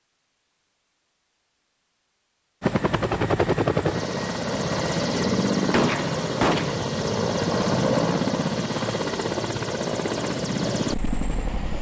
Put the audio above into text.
(no speech)